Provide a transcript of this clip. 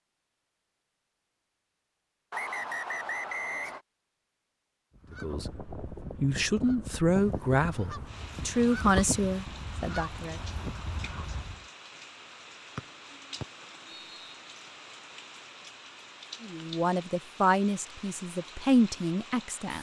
You shouldn't throw gravel. True connoisseur, said Dr. Ed. One of the finest pieces of painting extant.